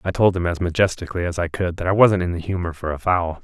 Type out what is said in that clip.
I told him as majestically as I could that I wasn't in the humor for a foul.